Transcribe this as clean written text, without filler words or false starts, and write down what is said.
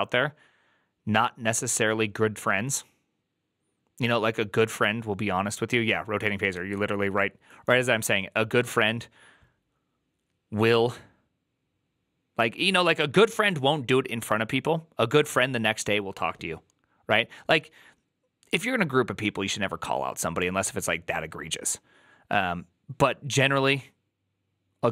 out there, not necessarily good friends. You know, like a good friend will be honest with you. Yeah, rotating phaser. You literally right as I'm saying, a good friend will, like, you know, like a good friend won't do it in front of people. A good friend the next day will talk to you, right? Like, if you're in a group of people, you should never call out somebody unless if it's like that egregious. But generally,